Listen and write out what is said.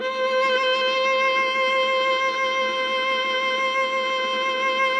(no speech)